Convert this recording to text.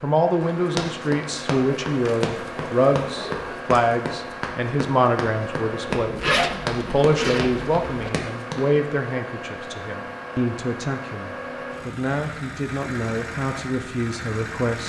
From all the windows and streets through which he rode, rugs, flags, and his monograms were displayed, and the Polish ladies welcoming him waved their handkerchiefs to him. To attack him, but now he did not know how to refuse her request.